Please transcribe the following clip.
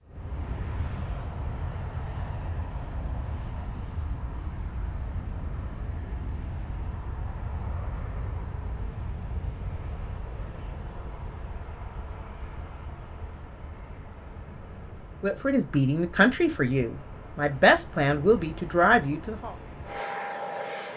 Whitford is beating the country for you. My best plan will be to drive you to the hall.